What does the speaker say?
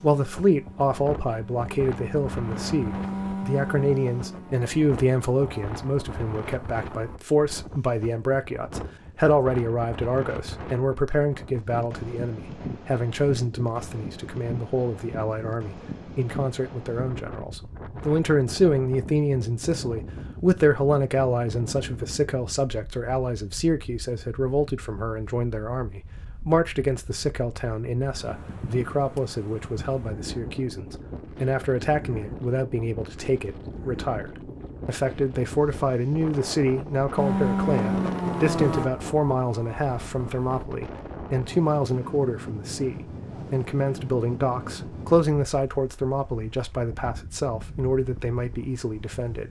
While the fleet off Olpai blockaded the hill from the sea, the Acarnanians and a few of the Amphilochians, most of whom were kept back by force by the Ambraciots, had already arrived at Argos, and were preparing to give battle to the enemy, having chosen Demosthenes to command the whole of the allied army, in concert with their own generals. The winter ensuing, the Athenians in Sicily, with their Hellenic allies and such of the Sicel subjects or allies of Syracuse as had revolted from her and joined their army, marched against the Sicel town Inessa, the acropolis of which was held by the Syracusans, and after attacking it without being able to take it, retired. Affected, they fortified anew the city, now called Heraclea, distant about 4.5 miles from Thermopylae, and 2.25 miles from the sea, and commenced building docks, closing the side towards Thermopylae just by the pass itself, in order that they might be easily defended.